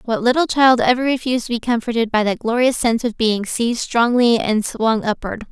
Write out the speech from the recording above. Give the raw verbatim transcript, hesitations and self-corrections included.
What little child ever refused to be comforted by that glorious sense of being seized strongly and swung upward?